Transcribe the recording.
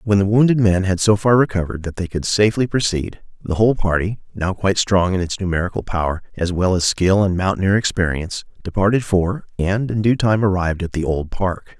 When the wounded men had so far recovered that they could safely proceed, the whole party, now quite strong in its numerical power as well as skill and mountaineer experience, departed for and in due time arrived at the old park.